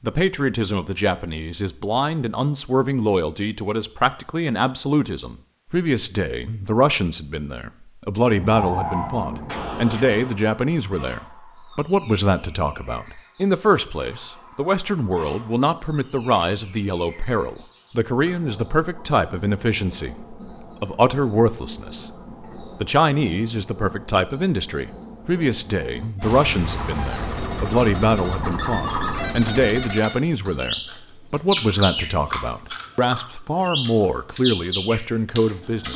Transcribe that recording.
The patriotism of the Japanese is blind and unswerving loyalty to what is practically an absolutism. Previous day, the Russians had been there. A bloody battle had been fought, and today the Japanese were there. But what was that to talk about? In the first place, the Western world will not permit the rise of the Yellow Peril. The Korean is the perfect type of inefficiency, of utter worthlessness. The Chinese is the perfect type of industry. Previous day, the Russians had been there. A bloody battle had been fought, and today the Japanese were there. But what was that to talk about? Grasped far more clearly the Western code of business.